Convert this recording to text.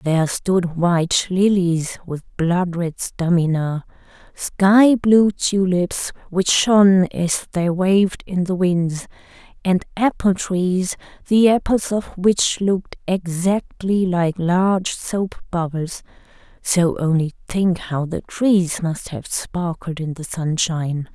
There stood white lilies with blood-red stamina, sky-blue tulips which shone as they waved in the winds, and apple trees, the apples of which looked exactly like large soap bubbles. So only think how the trees must have sparkled in the sunshine.